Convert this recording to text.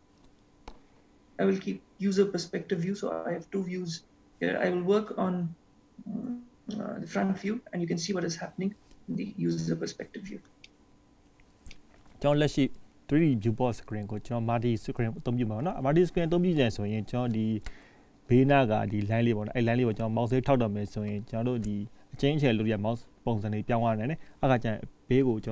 I will keep user perspective view. So I have two views here. I will work on the front view, and you can see what is happening in the user perspective view. John, let's see 3D viewport screen. Go John multi screen. Don't be more. No, multi screen. Don't be just so. John the Benaga the line level. I line level. John mouse talk to me. So John do the change here. Look at mouse function. The piano. Ne. Aga John. Bego.